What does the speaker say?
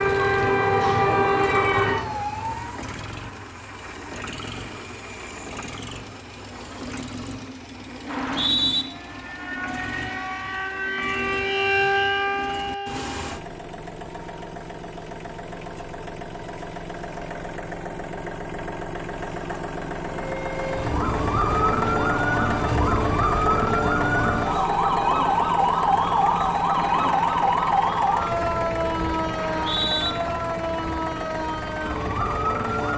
(no speech)